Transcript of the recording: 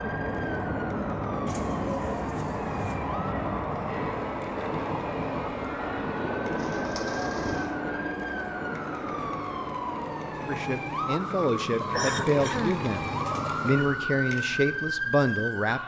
Membership and fellowship had failed to give them. Men were carrying a shapeless bundle wrapped